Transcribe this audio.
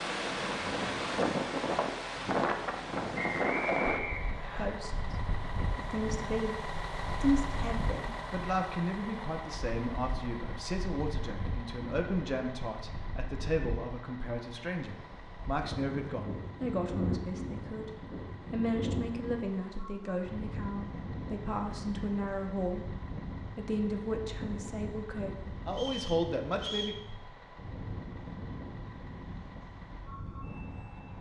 Host. Things to be. Things that have been. But life can never be quite the same after you've upset a water jug into an open jam tart at the table of a comparative stranger. Mike's never had gone. They got on as best they could, and managed to make a living out of their goat and their cow. They passed into a narrow hall, at the end of which hung a sable curtain. I always hold that much may be